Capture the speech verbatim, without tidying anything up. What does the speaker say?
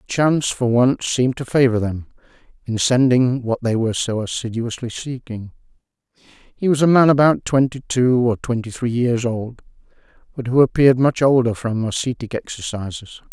Chance for once seemed to favour them in sending what they were so assiduously seeking. He was a man about twenty-two or twenty-three years old, but who appeared much older from ascetic exercises.